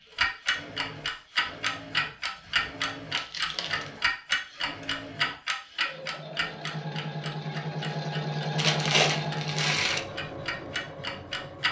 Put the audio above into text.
(no speech)